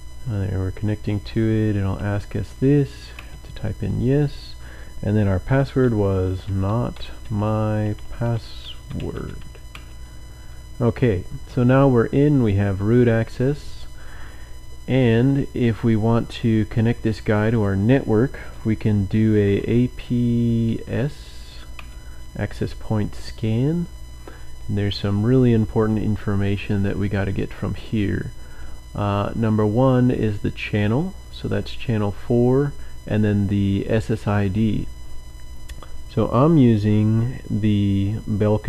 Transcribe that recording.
There, we're connecting to it, and it'll ask us this, to type in yes, and then our password was not my password. Okay, so now we're in, we have root access, and if we want to connect this guy to our network, we can do a APS, access point scan. And there's some really important information that we got to get from here. Number one is the channel, so that's channel 4, and then the SSID. So I'm using the Belkin